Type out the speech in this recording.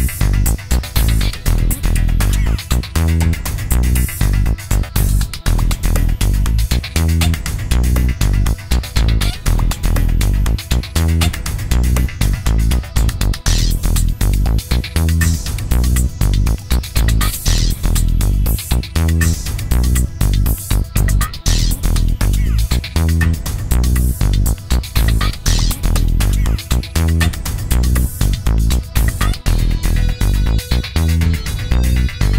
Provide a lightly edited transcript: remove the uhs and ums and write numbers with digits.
(no speech)